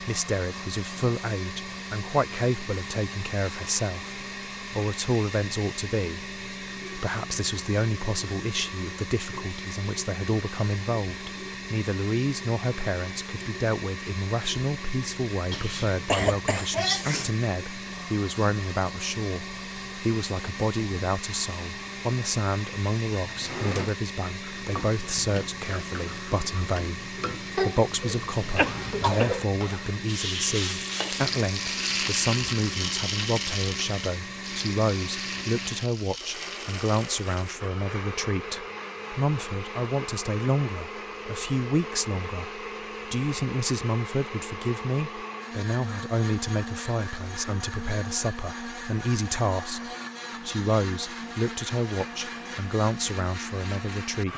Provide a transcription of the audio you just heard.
Miss Derrick was of full age and quite capable of taking care of herself, or at all events ought to be. Perhaps this was the only possible issue of the difficulties in which they had all become involved. Neither Louise nor her parents could be dealt with in the rational, peaceful way preferred by well-conditioned. As to Neb, he was roaming about the shore. He was like a body without a soul. On the sand, among the rocks, near the river's bank, they both searched carefully, but in vain. The box was of copper, and therefore would have been easily seen. At length, the sun's movements having robbed her of shadow, she rose, looked at her watch, and glanced around for another retreat. "Mumford, I want to stay longer, a few weeks longer. Do you think Mrs. Mumford would forgive me?" They now had only to make a fireplace and to prepare the supper, an easy task. She rose, looked at her watch, and glanced around for another retreat.